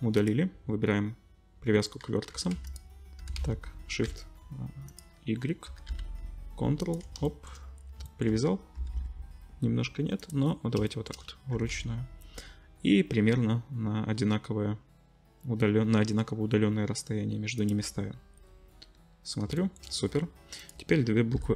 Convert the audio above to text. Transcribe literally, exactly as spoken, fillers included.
удалили. Выбираем привязку к вертексам. Так, Shift, Y, Ctrl, оп, привязал. Немножко нет, но давайте вот так вот, вручную. И примерно на одинаковое, удален, на одинаково удаленное расстояние между ними ставим. Смотрю, супер. Теперь две буквы